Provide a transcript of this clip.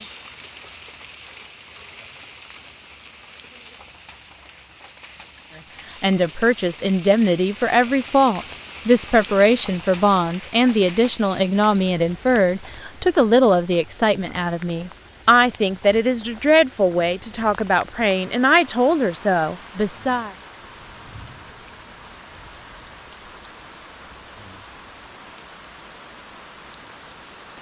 and to purchase indemnity for every fault. This preparation for bonds and the additional ignominy it inferred took a little of the excitement out of me. I think that it is a dreadful way to talk about praying, and I told her so. Besides,